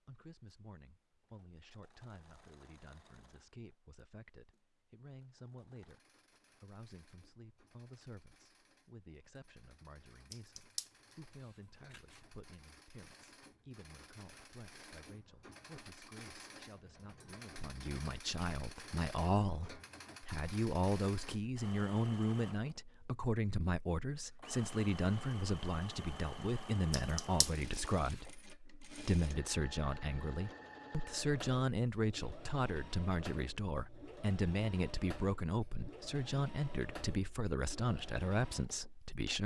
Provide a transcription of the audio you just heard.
On Christmas morning, only a short time after Lady Dunfern's escape was effected, it rang somewhat later, arousing from sleep all the servants, with the exception of Marjorie Mason, who failed entirely to put in an appearance, even when called threats by Rachel. What disgrace shall this not bring upon you, my child, my all? Had you all those keys in your own room at night, according to my orders, since Lady Dunfern was obliged to be dealt with in the manner already described? Demanded Sir John angrily. Both Sir John and Rachel tottered to Marjorie's door, and demanding it to be broken open, Sir John entered to be further astonished at her absence, to be sure.